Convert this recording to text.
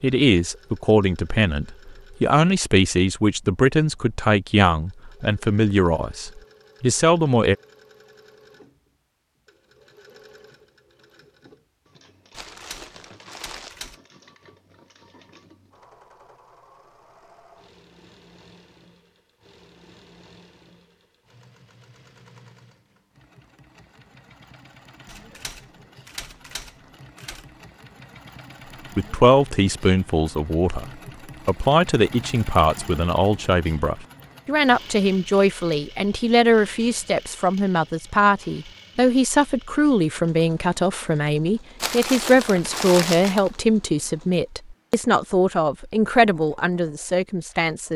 It is, according to Pennant, the only species which the Britons could take young and familiarise. It is seldom or ever with 12 teaspoonfuls of water. Apply to the itching parts with an old shaving brush. She ran up to him joyfully, and he led her a few steps from her mother's party. Though he suffered cruelly from being cut off from Amy, yet his reverence for her helped him to submit. It's not thought of, incredible under the circumstances.